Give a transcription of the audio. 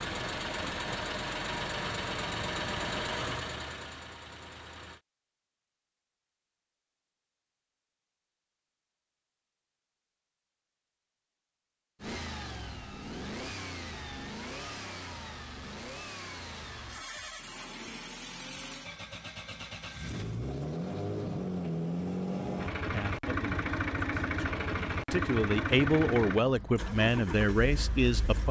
Particularly able or well-equipped man of their race is a